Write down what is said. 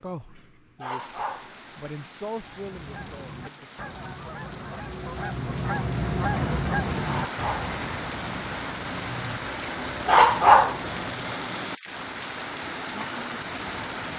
Go. But in so thrilling